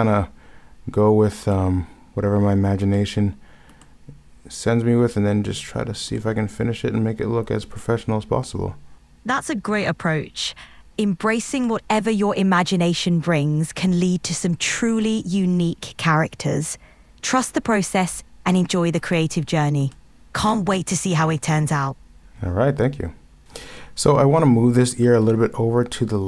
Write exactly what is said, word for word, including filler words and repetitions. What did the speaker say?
kind of go with um, whatever my imagination sends me with, and then just try to see if I can finish it and make it look as professional as possible. That's a great approach. Embracing whatever your imagination brings can lead to some truly unique characters. Trust the process and enjoy the creative journey. Can't wait to see how it turns out. All right, thank you. So I want to move this ear a little bit over to the